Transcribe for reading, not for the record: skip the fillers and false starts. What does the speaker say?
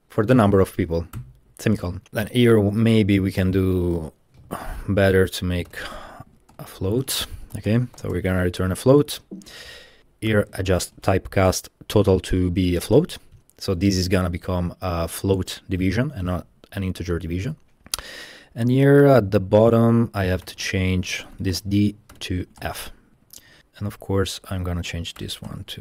for the number of people, semicolon. Then here maybe we can do better to make a float. Okay, so we're gonna return a float. Here I just typecast total to be a float. So this is gonna become a float division and not an integer division. And here at the bottom, I have to change this D to F. And of course, I'm gonna change this one to